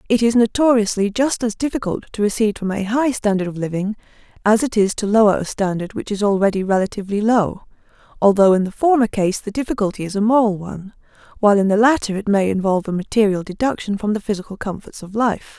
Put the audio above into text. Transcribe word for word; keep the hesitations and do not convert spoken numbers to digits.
it is notoriously just as difficult to recede from a high standard of living as it is to lower a standard which is already relatively low, although in the former case the difficulty is a moral one, while in the latter it may involve a material deduction from the physical comforts of life.